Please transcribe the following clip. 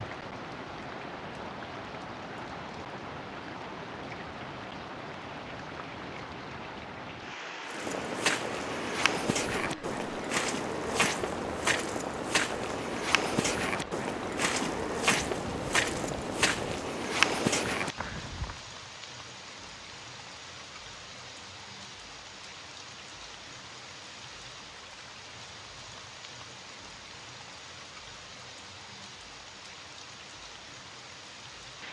(no speech)